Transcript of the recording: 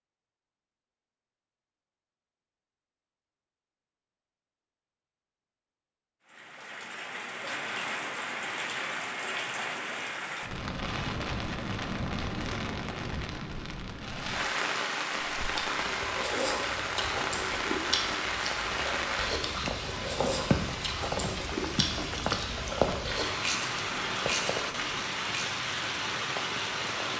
(no speech)